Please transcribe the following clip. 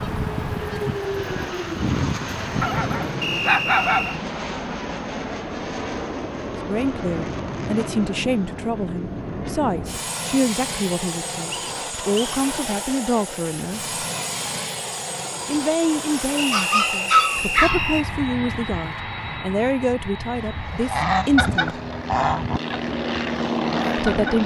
His brain cleared, and it seemed a shame to trouble him. Besides, she knew exactly what he would say. It all comes of having a dog for a nurse. In vain, he said. The proper place for you is the yard, and there you go to be tied up this instant. Take that thing